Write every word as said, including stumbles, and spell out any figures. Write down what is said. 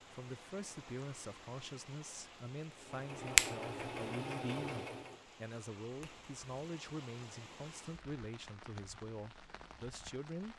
From the first appearance of consciousness, a man finds himself a living being, and as a rule, his knowledge remains in constant relation to his will. Thus children